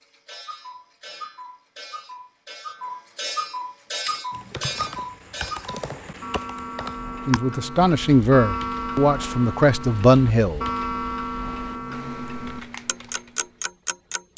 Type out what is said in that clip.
With astonishing verve, watched from the crest of Bun Hill.